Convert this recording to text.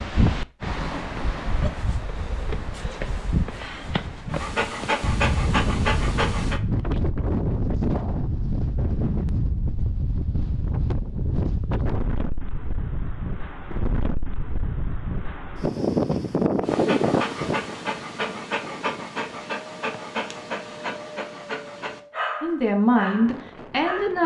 Their mind and